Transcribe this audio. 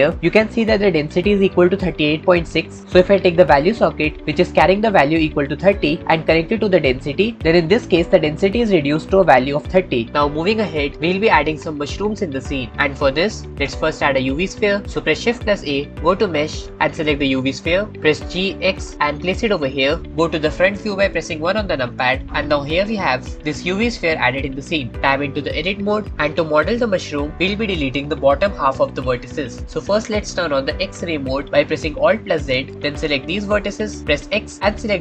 Here you can see that the density is equal to 38.6. So if I take the value socket which is carrying the value equal to 30 and connect it to the density, then in this case the density is reduced to a value of 30. Now moving ahead, we'll be adding some mushrooms in the scene, and for this let's first add a UV sphere. So press Shift plus A, go to mesh and select the UV sphere, press GX and place it over here. Go to the front view by pressing 1 on the numpad, and now here we have this UV sphere added in the scene. Tab into the edit mode, and to model the mushroom we'll be deleting the bottom half of the vertices. So first let's turn on the X-ray mode by pressing Alt plus Z, then select these vertices, press X and select